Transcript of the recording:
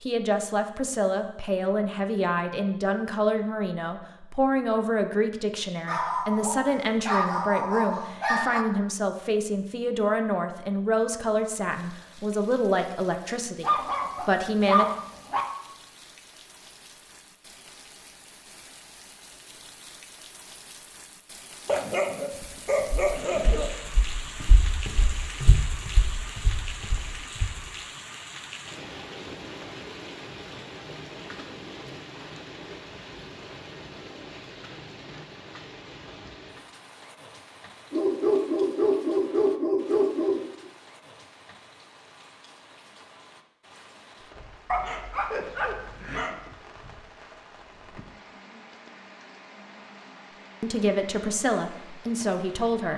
He had just left Priscilla, pale and heavy-eyed in dun-colored merino, poring over a Greek dictionary, and the sudden entering the bright room and finding himself facing Theodora North in rose-colored satin was a little like electricity. But he managed... to give it to Priscilla, and so he told her.